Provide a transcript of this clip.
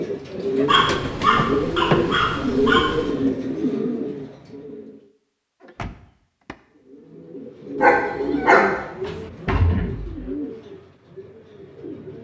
(no speech)